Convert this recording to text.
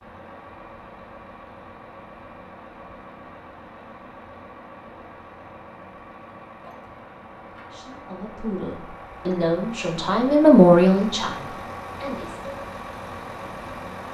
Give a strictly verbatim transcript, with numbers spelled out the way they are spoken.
Of a poodle, known from time immemorial in China.